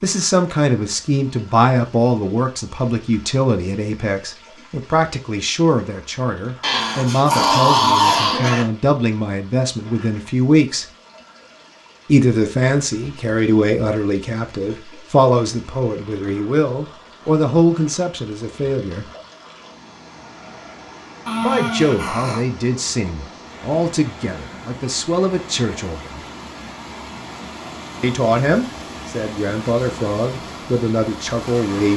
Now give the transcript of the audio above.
This is some kind of a scheme to buy up all the works of public utility at Apex. They're practically sure of their charter, and Moffat tells me they can count on doubling my investment within a few weeks. Either the fancy, carried away utterly captive, follows the poet whither he will, or the whole conception is a failure. By Jove, how they did sing, all together, like the swell of a church organ. He taught him, said Grandfather Frog, with another chuckle raised